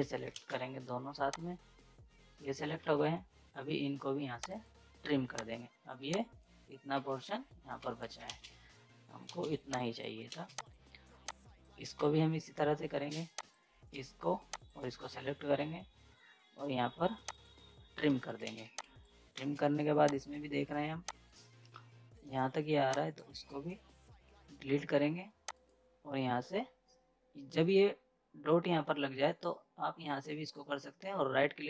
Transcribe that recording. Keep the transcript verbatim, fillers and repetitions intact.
Select करेंगे दोनों साथ में, ये सेलेक्ट हो गए हैं। अभी इनको भी यहाँ से ट्रिम कर देंगे। अब ये इतना पोर्शन यहाँ पर बचा है, हमको इतना ही चाहिए था। इसको भी हम इसी तरह से करेंगे, इसको और इसको सेलेक्ट करेंगे और यहाँ पर ट्रिम कर देंगे। ट्रिम करने के बाद इसमें भी देख रहे हैं हम यहाँ तक ये आ रहा है, तो इसको भी डिलीट करेंगे और यहाँ से जब ये डॉट यहाँ पर लग जाए तो आप यहाँ से भी इसको कर सकते हैं और राइट क्लिक